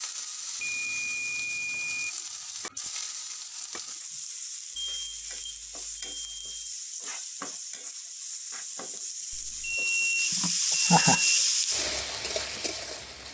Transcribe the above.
Haha.